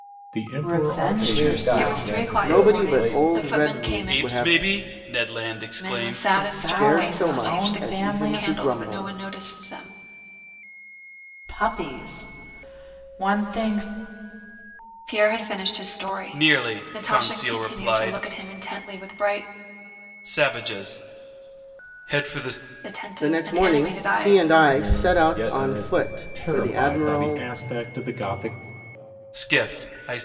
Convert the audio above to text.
The Emperor Avengers. It was 3 o'clock. Nobody but old the footman came in. Apes, baby? Ned Land exclaimed. Men sad and strong faces to change the family candles, but no one noticed them. Puppies. One thing's... Pierre had finished his story. Nearly, Natasha continued to look at him intently with bright... Savages. Head for the next morning, he and I set out on foot for the Admiral... aspect of the Gothic skiff.